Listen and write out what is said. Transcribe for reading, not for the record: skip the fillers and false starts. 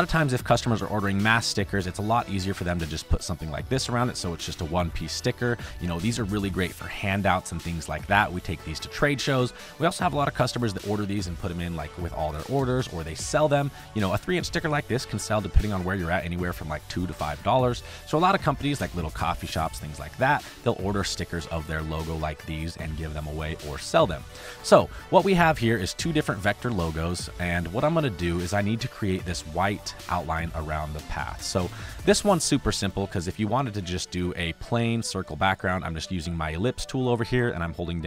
of times if customers are ordering mass stickers, it's a lot easier for them to just put something like this around it, so it's just a one-piece sticker. You know, these are really great for handouts and things like that. We take these to trade shows. We also have a lot of customers that order these and put them in like with all their orders, or they sell them. You know, a 3-inch sticker like this can sell, depending on where you're at, anywhere from like $2 to $5. So a lot of companies, like little coffee shops, things like that, they'll order stickers of their logo like these and give them away or sell them. So what we have here is 2 different vector logos, and what I'm going to do is I need to create this white outline around the path. So this one's super simple, because if you wanted to just do a plain circle background, I'm just using my ellipse tool over here and I'm holding down